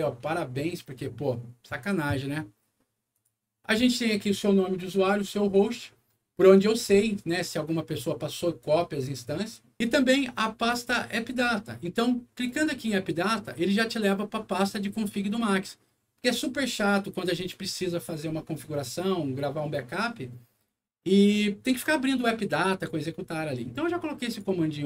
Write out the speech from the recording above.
Ó, parabéns, porque, pô, sacanagem, né? A gente tem aqui o seu nome de usuário, o seu host, por onde eu sei, né, se alguma pessoa passou cópias em instância. E também a pasta AppData. Então, clicando aqui em AppData, ele já te leva para a pasta de config do Max. Porque é super chato quando a gente precisa fazer uma configuração, gravar um backup, e tem que ficar abrindo o AppData com executar ali. Então, eu já coloquei esse comandinho